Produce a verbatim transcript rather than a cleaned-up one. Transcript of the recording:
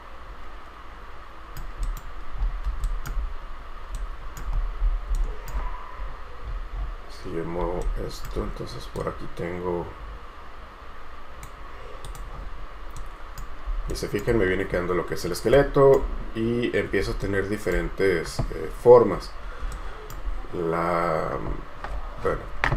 Si yo muevo esto, entonces por aquí tengo, y se fijan, me viene quedando lo que es el esqueleto y empiezo a tener diferentes eh, formas. La, bueno,